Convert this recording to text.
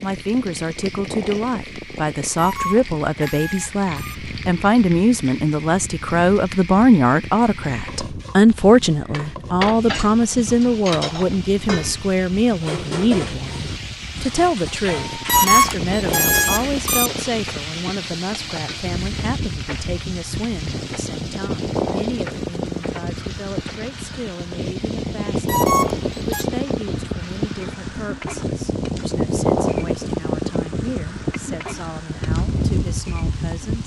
My fingers are tickled to delight by the soft ripple of a baby's laugh, and find amusement in the lusty crow of the barnyard autocrat. Unfortunately, all the promises in the world wouldn't give him a square meal when he needed one. To tell the truth, Master Meadow Mouse always felt safer when one of the muskrat family happened to be taking a swim at the same time. Many of the Indian tribes developed great skill in the weaving of baskets, which they used for many different purposes. "There's no sense in wasting our time here," said Solomon Owl to his small cousin,